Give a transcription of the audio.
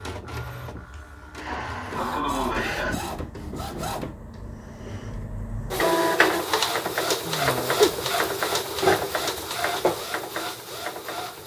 (no speech)